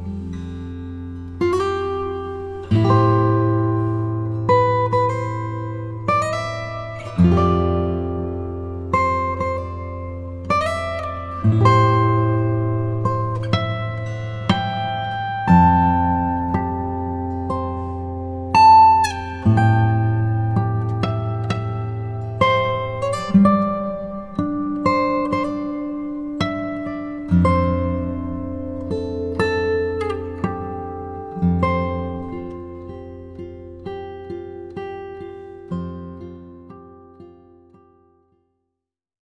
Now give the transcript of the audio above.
(no speech)